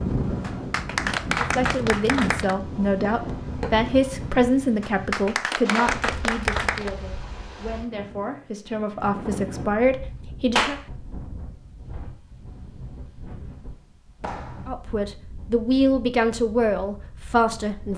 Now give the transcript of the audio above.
Reflected within himself, no doubt, that his presence in the capital could not be disagreeable. When, therefore, his term of office expired, he determined upward. The wheel began to whirl faster and